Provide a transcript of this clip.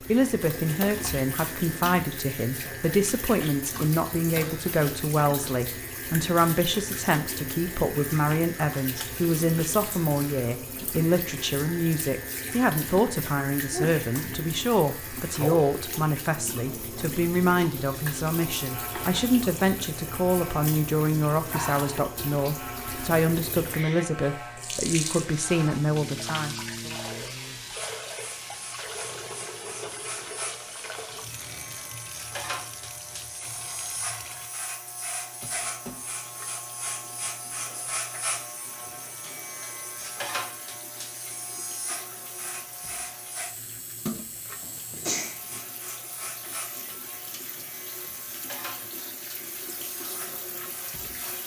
Elizabeth in her turn had confided to him her disappointment in not being able to go to Wellesley and her ambitious attempts to keep up with Marian Evans, who was in the sophomore year in literature and music. He hadn't thought of hiring a servant, to be sure, but he ought, manifestly, to have been reminded of his omission. "I shouldn't have ventured to call upon you during your office hours, Dr. North, but I understood from Elizabeth that you could be seen at no other time."